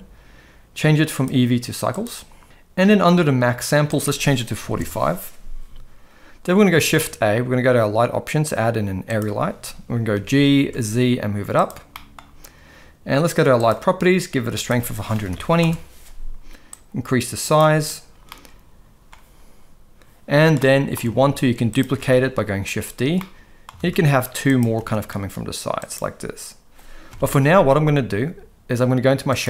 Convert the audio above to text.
Change it from EV to cycles. And then under the max samples, let's change it to 45. Then we're going to go Shift A. We're going to go to our light options, add in an area light. We're going to go G, Z, and move it up. And let's go to our light properties, give it a strength of 120. Increase the size. And then if you want to, you can duplicate it by going Shift D. You can have 2 more kind of coming from the sides like this. But for now, what I'm going to do is I'm going to go into my